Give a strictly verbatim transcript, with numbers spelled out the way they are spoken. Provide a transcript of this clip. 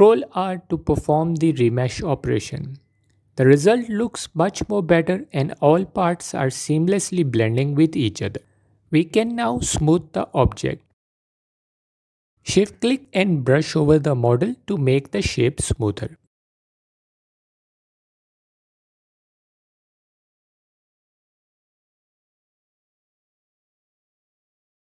Scroll R to perform the remesh operation. The result looks much more better and all parts are seamlessly blending with each other. We can now smooth the object. Shift click and brush over the model to make the shape smoother.